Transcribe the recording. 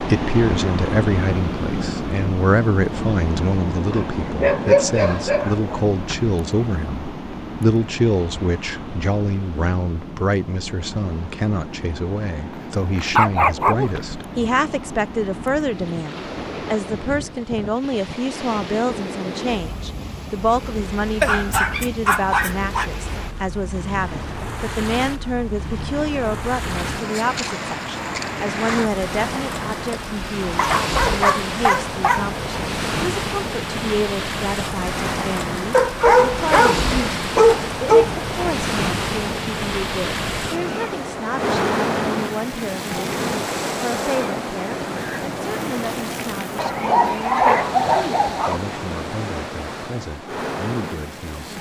It peers into every hiding place, and wherever it finds one of the little people, it sends little cold chills over him. Little chills which jolly, round, bright Mr. Sun cannot chase away, though he shine his brightest. He half expected a further demand, as the purse contained only a few small bills and some change, the bulk of his money being secreted about the mattress, as was his habit. But the man turned with peculiar abruptness to the opposite section, as one who had a definite object in view and was in haste to accomplish it. It was a comfort to be able to gratify such vanity. It makes the poorest man feel he can do good. There is nothing snobbish in having only one pair of legs, or a favorite pair, and certainly nothing snobbish in having one pair of legs. How much more abundant than present, any bird feels